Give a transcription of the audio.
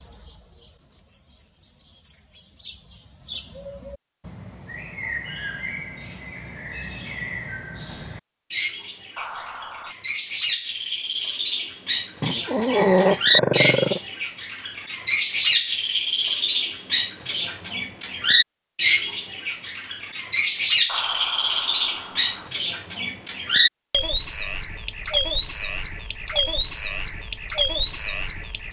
(no speech)